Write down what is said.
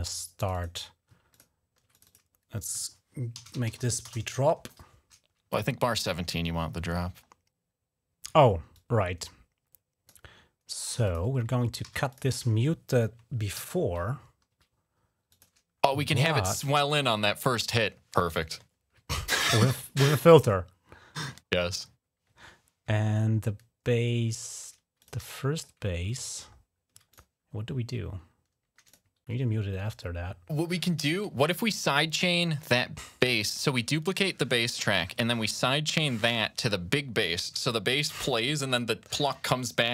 start. Let's make this be drop. Well, I think bar 17 you want the drop. Oh, right. So we're going to cut this muted before. Oh, we can have it swell in on that first hit. Perfect. with a filter. Yes. And the bass, the first bass, what do we do? We need to mute it after that. What we can do, what if we sidechain that bass? So we duplicate the bass track, and then we sidechain that to the big bass. So the bass plays, and then the pluck comes back